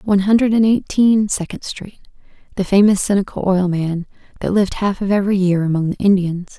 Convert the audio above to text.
118 2nd Street, the famous cynical oil man that lived half of every year among the Indians,